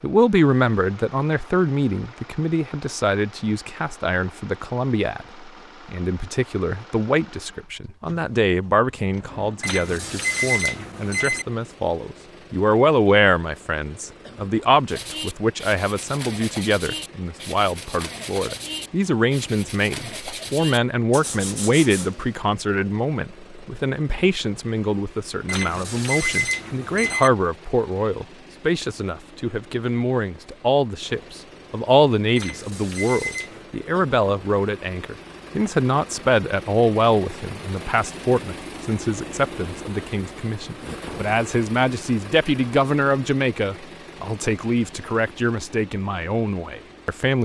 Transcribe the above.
It will be remembered that on their third meeting, the committee had decided to use cast iron for the Columbiad, and in particular, the white description. On that day, Barbicane called together his foremen and addressed them as follows. You are well aware, my friends, of the object with which I have assembled you together in this wild part of Florida. These arrangements made, foremen and workmen waited the preconcerted moment, with an impatience mingled with a certain amount of emotion. In the great harbor of Port Royal, spacious enough to have given moorings to all the ships of all the navies of the world, the Arabella rode at anchor. Things had not sped at all well with him in the past fortnight since his acceptance of the King's commission. But as His Majesty's Deputy Governor of Jamaica, I'll take leave to correct your mistake in my own way. Our family